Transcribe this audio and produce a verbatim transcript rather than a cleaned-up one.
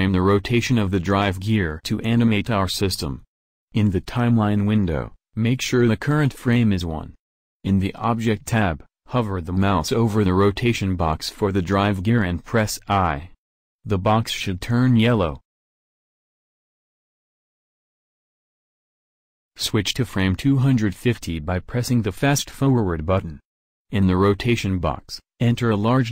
the rotation of the drive gear to animate our system. In the timeline window, make sure the current frame is one. In the Object tab, hover the mouse over the rotation box for the drive gear and press I. The box should turn yellow. Switch to frame two hundred fifty by pressing the fast forward button. In the rotation box, enter a large